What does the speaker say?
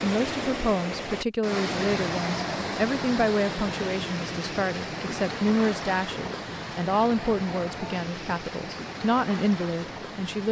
In most of her poems, particularly the later ones, everything by way of punctuation was discarded, except numerous dashes, and all important words began with capitals. Not an invalid, and she lived